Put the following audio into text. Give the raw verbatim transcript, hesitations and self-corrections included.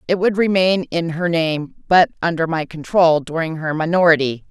It would remain in her name, but under my control during her minority.